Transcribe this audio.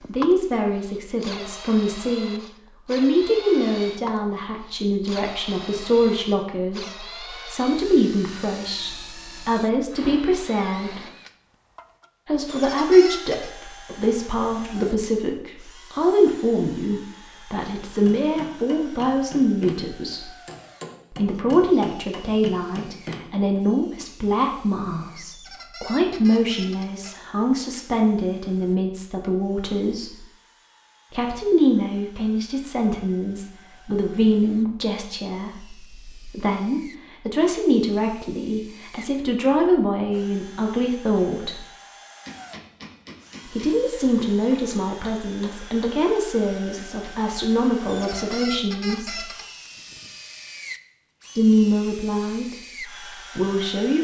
These various exhibits from the sea were immediately lowered down the hatch in the direction of the storage lockers, some to be eaten fresh, others to be preserved. As for the average depth of this part of the Pacific, I'll inform you that it's a mere 4,000 meters. In the broad electric daylight, an enormous black mass, quite motionless, hung suspended in the midst of the waters. Captain Nemo finished his sentence with a vehement gesture. Then, addressing me directly, as if to drive away an ugly thought, he didn't seem to notice my presence and began a series of astronomical observations. Nemo replied, "We'll show you